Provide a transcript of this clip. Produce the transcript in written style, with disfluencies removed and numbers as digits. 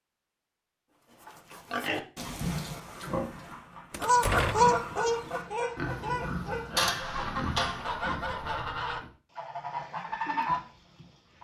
(no speech)